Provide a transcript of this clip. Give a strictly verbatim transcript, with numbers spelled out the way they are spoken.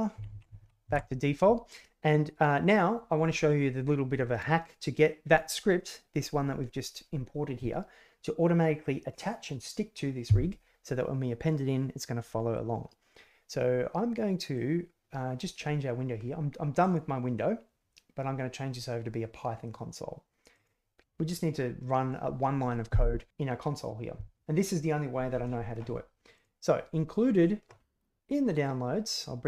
back to default. And uh, now I want to show you the little bit of a hack to get that script, this one that we've just imported here, to automatically attach and stick to this rig so that when we append it in, it's going to follow along. So I'm going to uh, just change our window here. I'm, I'm done with my window, but I'm going to change this over to be a Python console. We just need to run a one line of code in our console here. And this is the only way that I know how to do it. So included in the downloads, I'll bring